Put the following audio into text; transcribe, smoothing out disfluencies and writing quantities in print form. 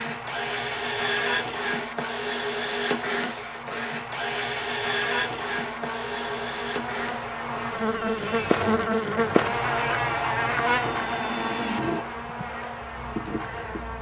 (no speech)